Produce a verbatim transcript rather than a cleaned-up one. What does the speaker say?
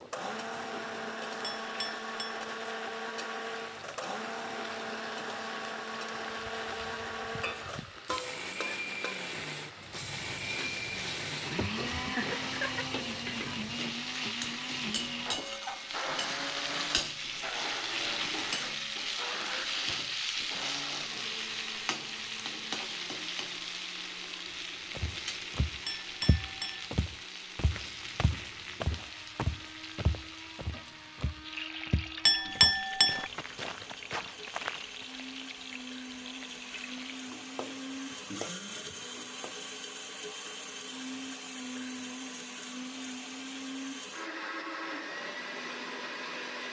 (no speech)